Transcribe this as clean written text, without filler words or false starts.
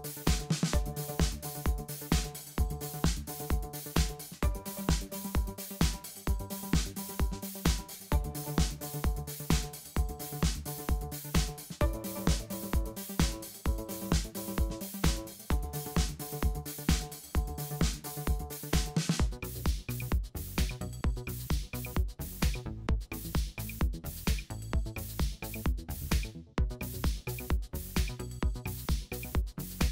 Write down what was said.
(no speech)